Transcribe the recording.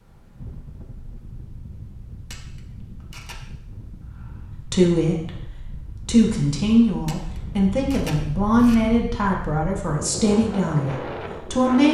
to continual, and think of a blonde-netted typewriter for a steady dial, to a man